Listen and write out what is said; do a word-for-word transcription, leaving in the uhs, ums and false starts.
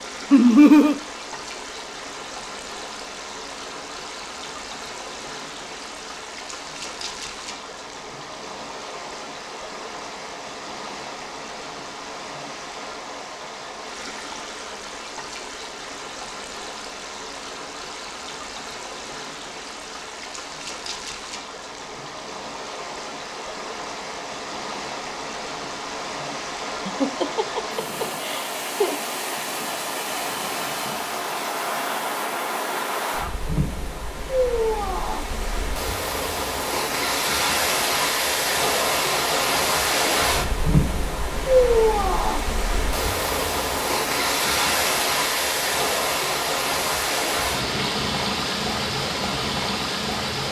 (no speech)